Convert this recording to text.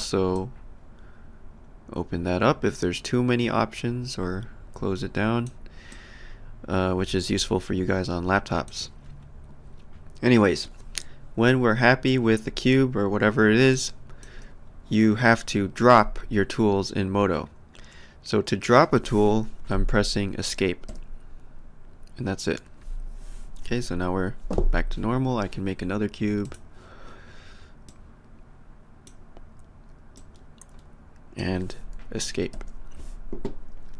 So open that up if there's too many options, or close it down, which is useful for you guys on laptops. Anyways, when we're happy with the cube or whatever it is, you have to drop your tools in Modo. So to drop a tool, I'm pressing escape, and that's it. Okay, so now we're back to normal. I can make another cube, and escape.